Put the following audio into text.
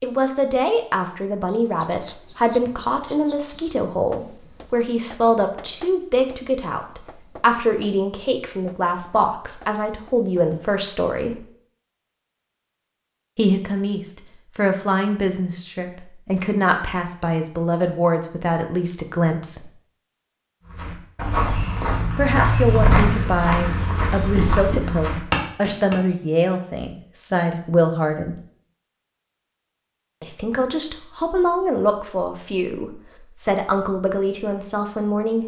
It was the day after the bunny rabbit had been caught in a mosquito hole, where he swelled up too big to get out, after eating cake from the glass box, as I told you in the first story. He had come east for a flying business trip and could not pass by his beloved wards without at least a glimpse. "Perhaps you'll want me to buy a blue sofa pillow or some other Yale thing," sighed Will Hardin. "I think I'll just hop along and look for a few," said Uncle Wiggily to himself one morning